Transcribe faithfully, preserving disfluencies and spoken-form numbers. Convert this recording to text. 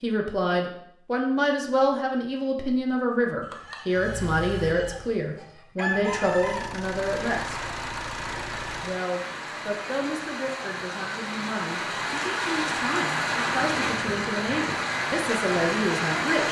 He replied, "One might as well have an evil opinion of a river. Here it's muddy, there it's clear. One day troubled, another at rest." Well, but though Mister Whitford does not give you money, he gives you his time. He tries to get you into the Navy. This is a lady who is not rich,